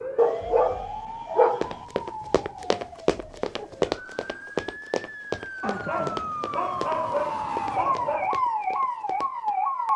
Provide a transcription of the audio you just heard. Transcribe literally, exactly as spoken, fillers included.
(no speech)